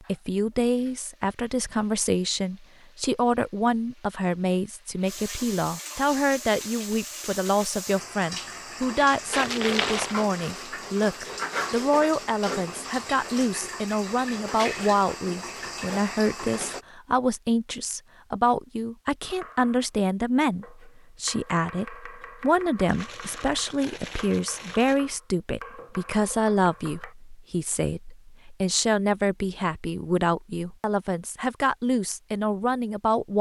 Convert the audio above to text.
A few days after this conversation, she ordered one of her maids to make a pilaf. Tell her that you weep for the loss of your friend, who died suddenly this morning. Look, the royal elephants have got loose and are running about wildly. When I heard this, I was anxious about you. I can't understand the men," she added. "One of them especially appears very stupid." "Because I love you," he said, "and shall never be happy without you. Elephants have got loose and are running about